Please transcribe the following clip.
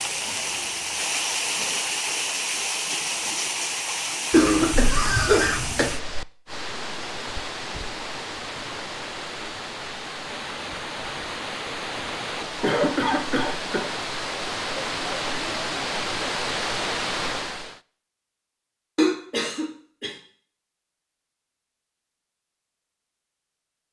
(no speech)